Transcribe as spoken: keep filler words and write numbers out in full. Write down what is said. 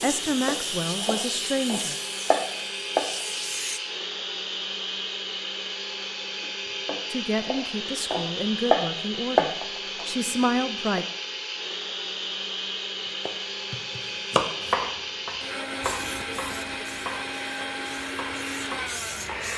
Esther Maxwell was a stranger. To get and keep the school in good working order. She smiled bright.